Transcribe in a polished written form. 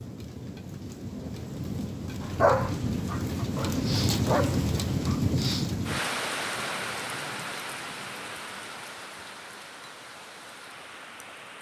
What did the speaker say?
(no speech)